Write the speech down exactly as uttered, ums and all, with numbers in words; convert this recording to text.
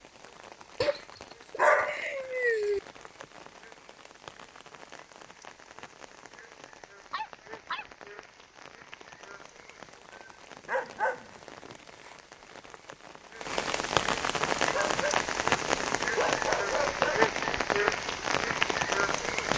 (no speech)